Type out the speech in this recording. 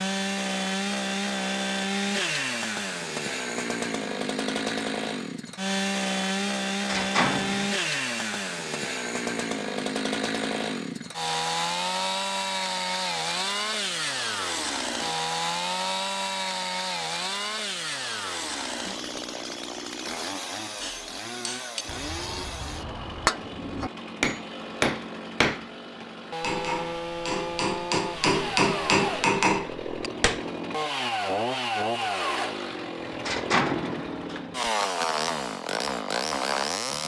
(no speech)